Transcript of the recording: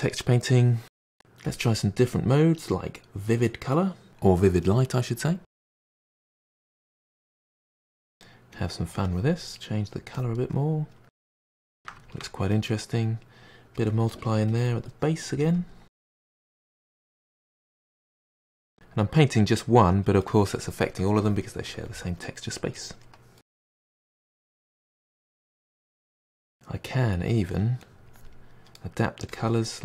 Texture painting. Let's try some different modes like vivid color, or vivid light I should say. Have some fun with this, change the color a bit more. Looks quite interesting. Bit of multiply in there at the base again. And I'm painting just one, but of course that's affecting all of them because they share the same texture space. I can even adapt the colours